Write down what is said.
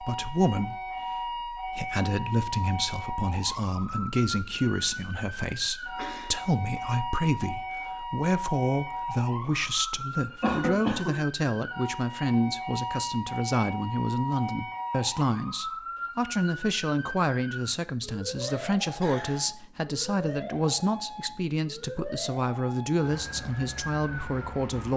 But a woman," he added, lifting himself upon his arm, and gazing curiously on her face, "tell me, I pray thee, wherefore thou wishest to live?" "We drove to the hotel at which my friend was accustomed to reside when he was in London. First lines. After an official inquiry into the circumstances, the French authorities had decided that it was not expedient to put the survivor of the duellists on his trial before a court of law.